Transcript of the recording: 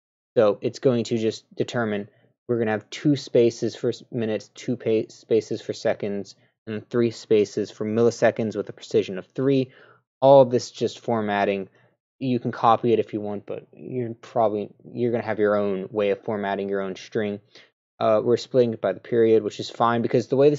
So it's going to just determine we're going to have 2 spaces for minutes, 2 spaces for seconds, and 3 spaces for milliseconds with a precision of 3. All of this just formatting. You can copy it if you want, but you're going to have your own way of formatting your own string. We're splitting it by the period, which is fine because the way this